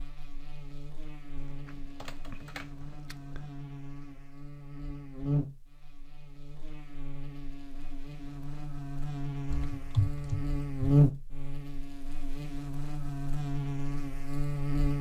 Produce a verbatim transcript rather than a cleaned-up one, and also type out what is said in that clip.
(no speech)